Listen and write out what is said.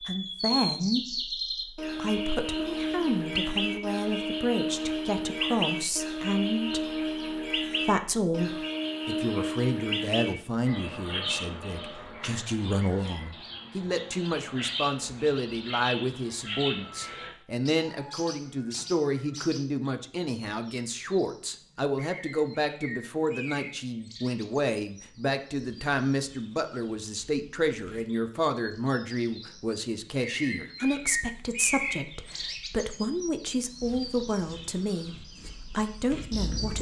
And then I put my hand upon the rail of the bridge to get across, and that's all. If you're afraid your dad'll find you here, said Vic, just you run along. He let too much responsibility lie with his subordinates. And then, according to the story, he couldn't do much anyhow against Schwartz. I will have to go back to before the night she went away, back to the time Mr. Butler was the state treasurer and your father, Marjorie, was his cashier. Unexpected subject, but one which is all the world to me. I don't know what